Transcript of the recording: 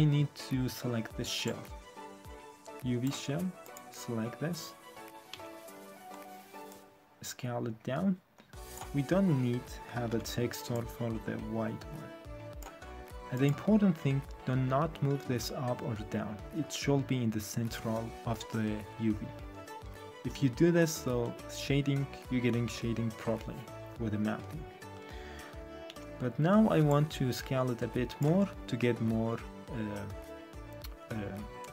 We need to select the shell. UV shell, select this, scale it down. We don't need to have a texture for the white one. And the important thing, do not move this up or down. It should be in the central of the UV. If you do this, so shading, you're getting shading properly with the mapping. But now I want to scale it a bit more to get more